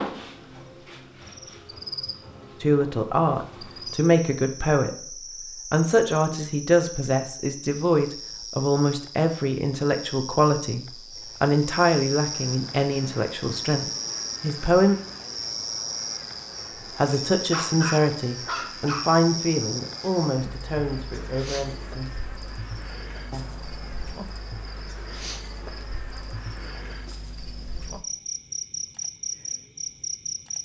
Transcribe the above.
too little art to make a good poet, and such art as he does possess is devoid of almost every intellectual quality and entirely lacking in any intellectual strength. His poem has a touch of sincerity and fine feeling that almost atones for its overemphasis.